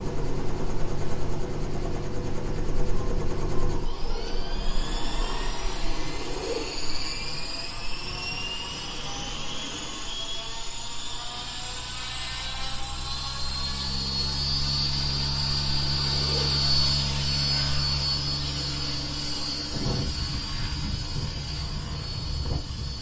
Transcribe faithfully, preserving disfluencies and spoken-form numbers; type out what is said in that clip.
(no speech)